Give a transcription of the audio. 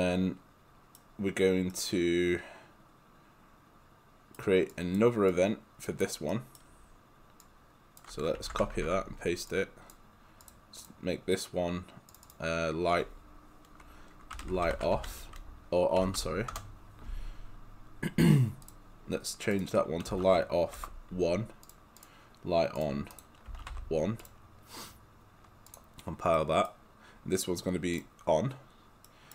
And we're going to create another event for this one. So let's copy that and paste it. Let's make this one light off, or on, sorry. Let's change that one to light off 1, light on 1. Compile that. This one's going to be on.